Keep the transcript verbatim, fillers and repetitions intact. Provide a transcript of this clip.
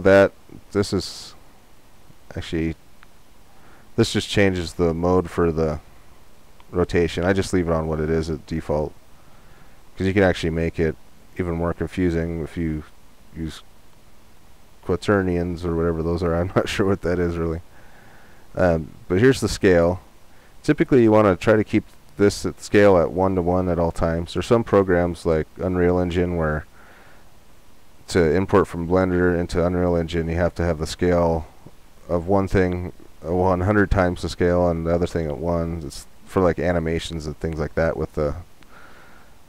that this is actually, this just changes the mode for the rotation. I just leave it on what it is at default, because you can actually make it even more confusing if you use quaternions or whatever those are. I'm not sure what that is really. Um, but here's the scale. Typically you want to try to keep this at scale at one to one at all times. There's some programs like Unreal Engine where to import from Blender into Unreal Engine you have to have the scale of one thing uh, one hundred times the scale and the other thing at one. It's for like animations and things like that with the